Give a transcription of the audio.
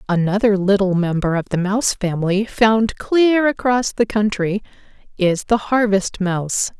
Another little member of the mouse family found clear across the country is the harvest mouse.